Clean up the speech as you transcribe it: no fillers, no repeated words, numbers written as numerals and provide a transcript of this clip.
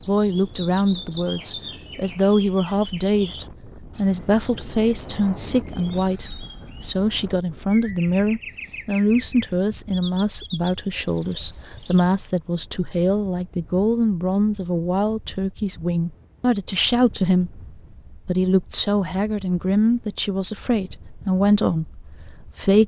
Roy looked around at the words, as though he were half dazed, and his baffled face turned sick and white, so she got in front of the mirror and loosened hers in a mass about her shoulders, the mass that was to Hale like the golden bronze of a wild turkey's wing. She started to shout to him, but he looked so haggard and grim that she was afraid, and went on, vaguely